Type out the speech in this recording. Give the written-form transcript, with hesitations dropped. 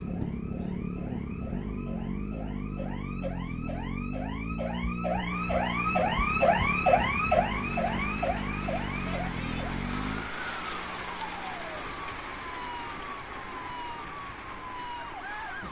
(no speech)